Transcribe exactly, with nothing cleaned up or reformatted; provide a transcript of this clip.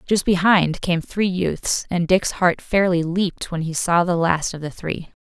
Just behind came three youths, and Dick's heart fairly leaped when he saw the last of the three.